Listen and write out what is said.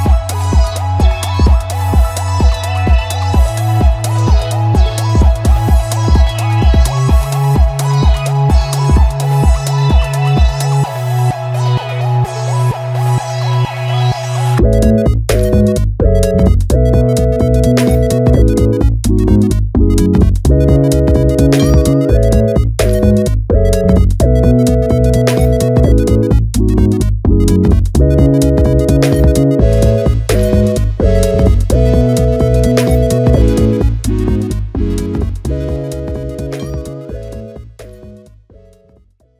(no speech)